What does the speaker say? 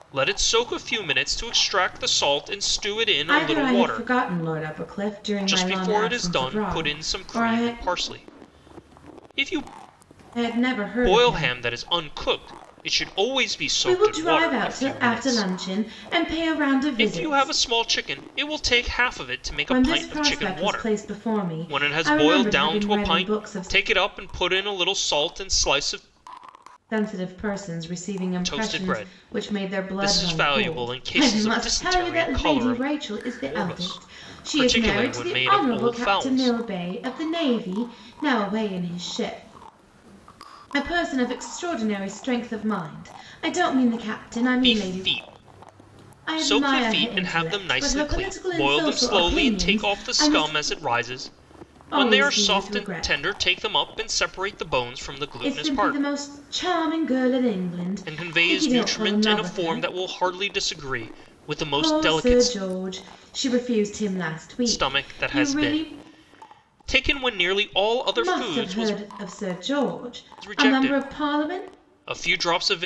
Let it soak a few minutes to extract the salt and stew it in a little water. Forgotten Lord Uppercliff during just before it is done, put in some cream and parsley. If you boil ham that is uncooked, it should always be soaked in water. We will drive out after luncheon and pay a round of visits. If you have a small chicken, it will take half of it to make a pint of chicken water. When it has boiled down to a pint, take it up and put in a little salt and slice of sensitive persons receiving impressions bread, which made their blood This is valuable cold. In cases of dysentery and cholera. Lady Rachel is the eldest. She is married to the Honourable Captain Millbay of the Navy, now away in his ship. A person of extraordinary strength of mind. I don't mean the captain, I mean Lady... feet. Soak the feet and have them nicely clean. Boil them slowly and take off the scum as it rises. When they are soft and tender, take them up and separate the bones from the glutinous part. The most charming girl in England, and conveys nutriment in a form that will hardly disagree with the most delicate Sir George. She refused him last week. Stomach that has been taken when nearly all other foods was of Sir George, rejected. A member of Parliament. A few drops of